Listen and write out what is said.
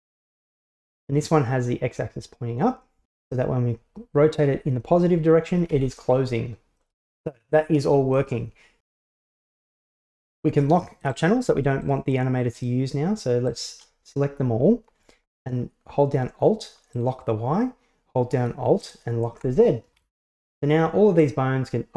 And this one has the x-axis pointing up, so that when we rotate it in the positive direction, it is closing. So that is all working. We can lock our channels that we don't want the animator to use now. So let's select them all and hold down Alt and lock the Y, hold down Alt and lock the Z. So now all of these bones can